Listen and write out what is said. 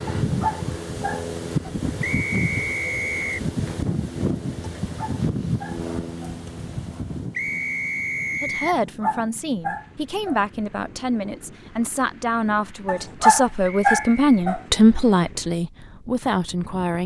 Heard from Francine. He came back in about 10 minutes and sat down afterward to supper with his companion. Politely, without inquiring